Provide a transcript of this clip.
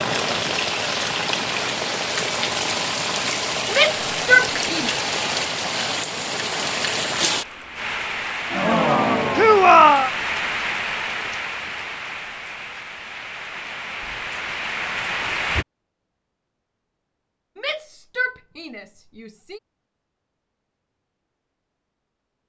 Mr. Peanut. Tua! Mr. Penis, you see?